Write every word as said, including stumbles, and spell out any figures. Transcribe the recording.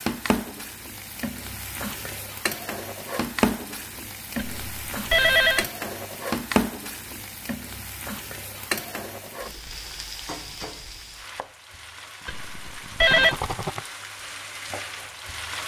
(no speech)